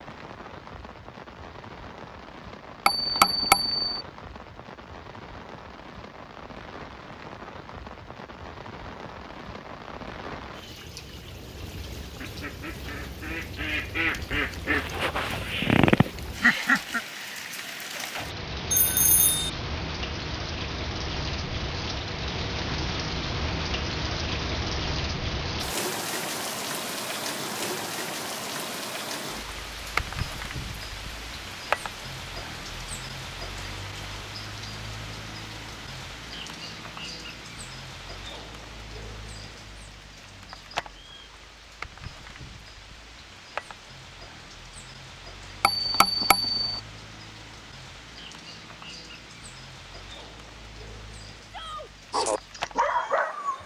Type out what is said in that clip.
(no speech)